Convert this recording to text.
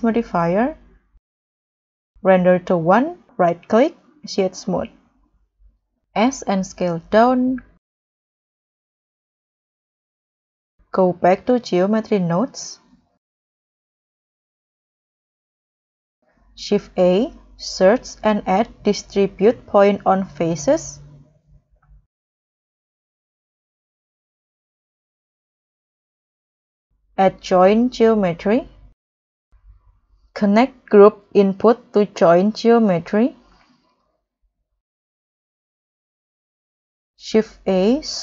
modifier, render to 1, right click, shade smooth. S and scale down. Go back to geometry nodes. Shift A, search and add distribute point on faces. Add join geometry. Connect group input to join geometry. Shift A,